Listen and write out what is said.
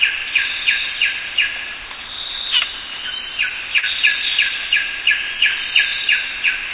(no speech)